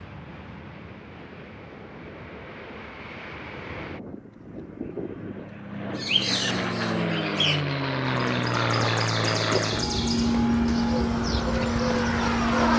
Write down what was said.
(no speech)